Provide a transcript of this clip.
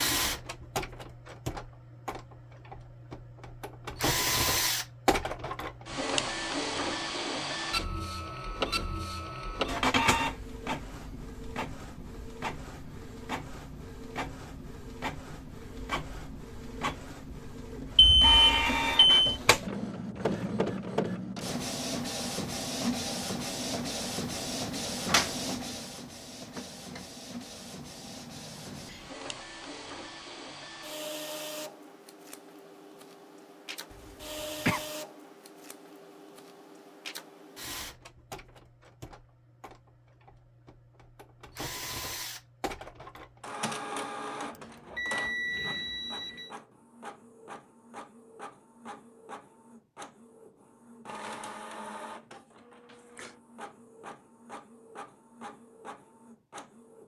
(no speech)